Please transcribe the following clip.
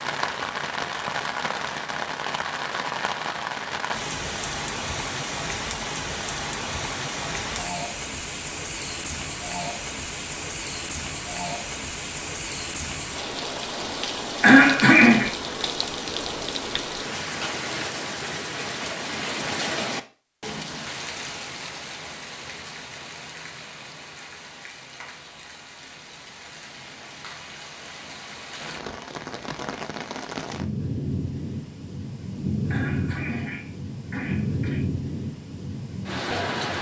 (no speech)